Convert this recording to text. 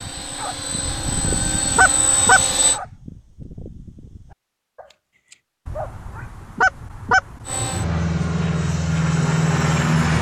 (no speech)